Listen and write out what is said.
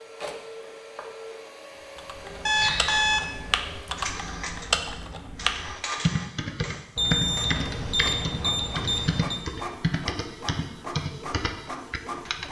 (no speech)